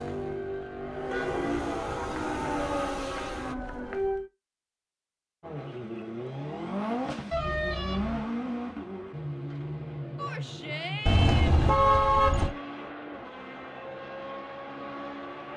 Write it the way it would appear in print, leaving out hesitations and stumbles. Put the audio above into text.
(no speech)